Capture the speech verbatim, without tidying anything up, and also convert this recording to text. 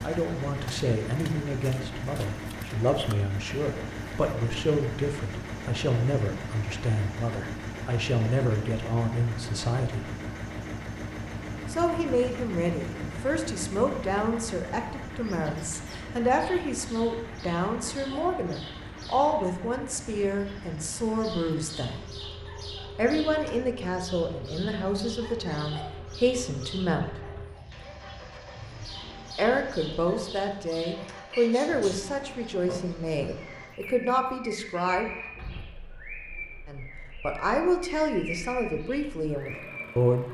I don't want to say anything against Mother. She loves me, I'm sure, but we're so different. I shall never understand Mother. I shall never get on in society. So he made him ready. First he smote down Sir Ector de Maris, and after he smote down Sir Morganor, all with one spear, and sore bruised them. Everyone in the castle and in the houses of the town hastened to mount. Eric could boast that day, for never was such rejoicing made. It could not be described, but I will tell you the sum of it briefly. Lord,